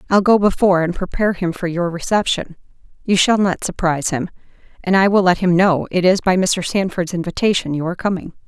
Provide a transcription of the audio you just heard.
I'll go before and prepare him for your reception. You shall not surprise him, and I will let him know it is by Mr. Sandford's invitation you are coming."